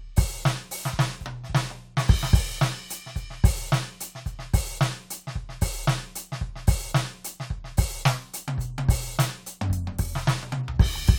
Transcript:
(no speech)